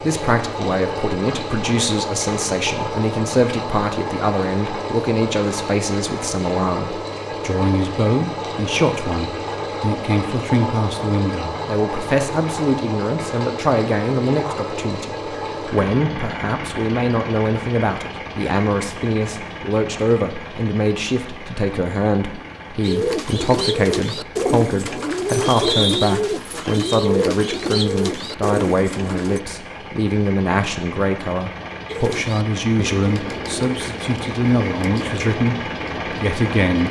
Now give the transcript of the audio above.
This practical way of putting it produces a sensation, and the Conservative Party at the other end look in each other's faces with some alarm. Drawing his bow, he shot one, and it came fluttering past the window. They will profess absolute ignorance and but try again on the next opportunity, when, perhaps, we may not know anything about it. The amorous Phineas lurched over and made shift to take her hand. He, intoxicated, conquered, had half turned back, when suddenly the rich crimson died away from her lips, leaving them an ashen grey colour. Potsherd as usual and substituted another on which was written, "Yet again."